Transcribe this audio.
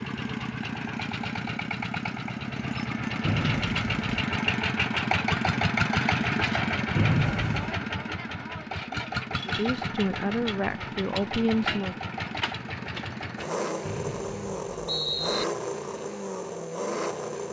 Reduced to an utter wreck through opium smoking.